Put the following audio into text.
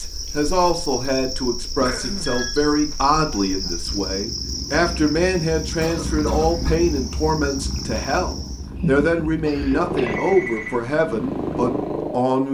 has also had to express itself very oddly in this way. After man had transferred all pain and torments to hell, there then remained nothing over for heaven but ennui.